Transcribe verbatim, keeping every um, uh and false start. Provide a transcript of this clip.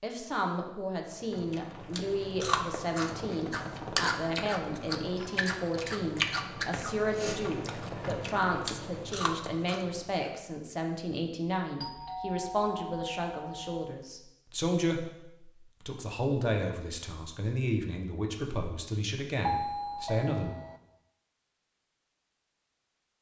If some who had seen Louis the Seventeenth at the helm in eighteen fourteen assured the Duke that France had changed in many respects since seventeen eighty-nine, he responded with a shrug of the shoulders. Soldier took the whole day over this task, and in the evening the witch proposed that he should again say another